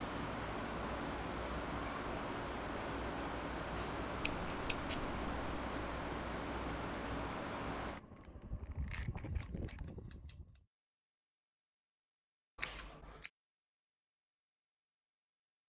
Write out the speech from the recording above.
(no speech)